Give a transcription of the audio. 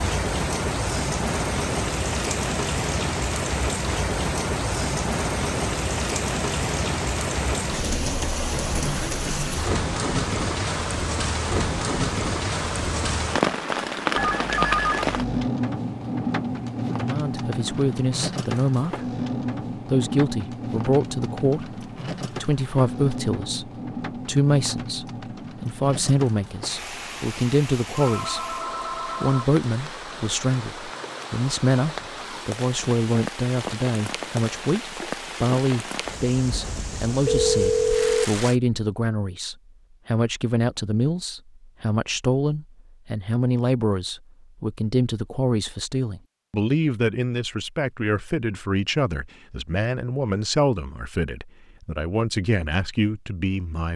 Square Guinness at the no mark, those guilty were brought to the court: 25 earth tillers, 2 masons, and 5 sandal makers were condemned to the quarries. 1 boatman was strangled. In this manner, the Viceroy learnt day after day how much wheat, barley, beans, and lotus seed were weighed into the granaries, how much given out to the mills, how much stolen, and how many labourers were condemned to the quarries for stealing. Believe that in this respect we are fitted for each other, as man and woman seldom are fitted, that I once again ask you to be my